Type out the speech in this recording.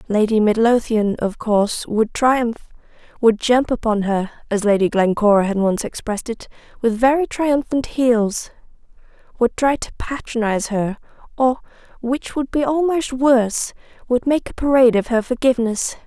Lady Midlothian, of course, would triumph, would jump upon her, as Lady Glencora had once expressed it, with very triumphant heels, would try to patronize her, or, which would be almost worse, would make a parade of her forgiveness,